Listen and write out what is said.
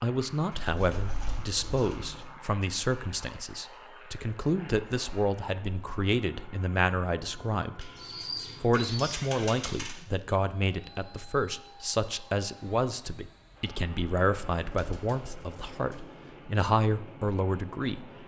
I was not, however, disposed, from these circumstances, to conclude that this world had been created in the manner I described, for it is much more likely that God made it at the first such as it was to be. It can be rarefied by the warmth of the heart in a higher or lower degree,